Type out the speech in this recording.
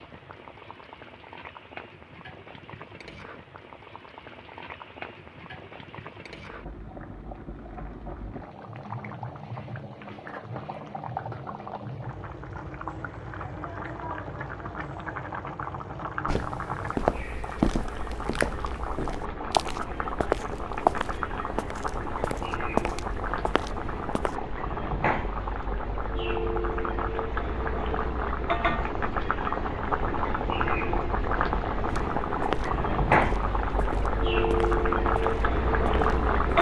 (no speech)